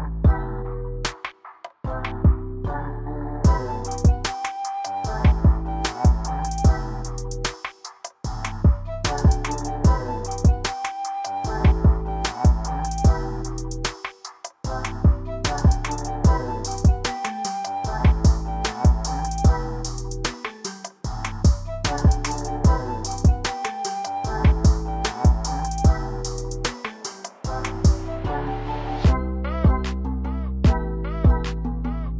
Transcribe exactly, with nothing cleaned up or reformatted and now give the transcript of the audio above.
(no speech)